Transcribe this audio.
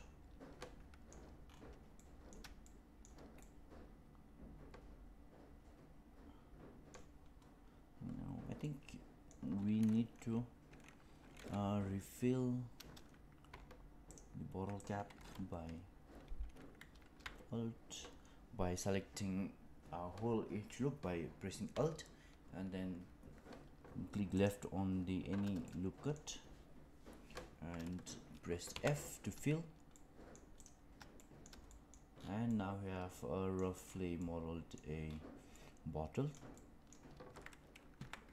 Now I think we need to refill the bottle cap by selecting a whole each loop by pressing Alt and then click left on the any loop cut and press F to fill, and now we have roughly modeled a bottle.